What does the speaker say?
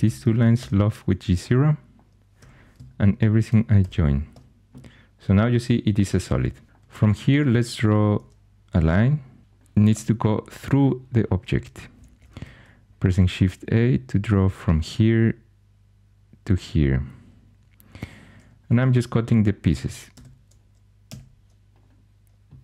these two lines love with G0 and everything I join. So now you see it is a solid. From here, let's draw a line. It needs to go through the object. Pressing Shift A to draw from here to here. And I'm just cutting the pieces.